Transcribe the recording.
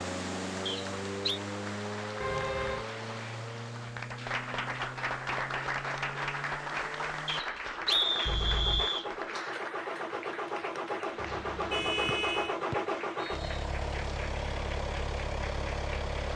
(no speech)